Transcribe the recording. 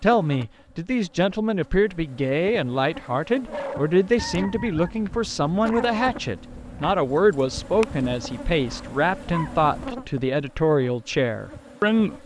Tell me, did these gentlemen appear to be gay and light-hearted, or did they seem to be looking for someone with a hatchet? Not a word was spoken as he paced, wrapped in thought, to the editorial chair.